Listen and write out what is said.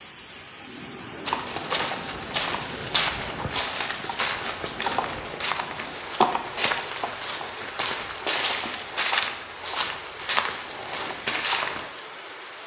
(no speech)